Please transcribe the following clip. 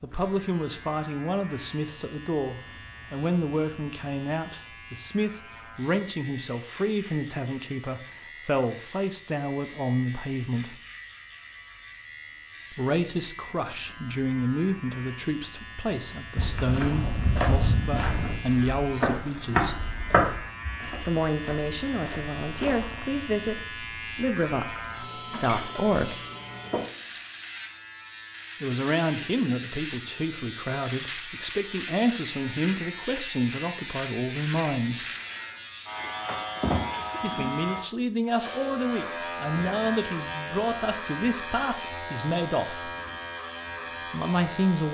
The publican was fighting one of the smiths at the door, and when the workman came out, the smith, wrenching himself free from the tavern keeper, fell face downward on the pavement. Greatest crush during the movement of the troops took place at the Stone, Moskva and Yalza bridges. For more information or to volunteer, please visit LibriVox.org. It was around him that the people chiefly crowded, expecting answers from him to the questions that occupied all their minds. He's been misleading us all the week, and now that he's brought us to this pass, he's made off. My things are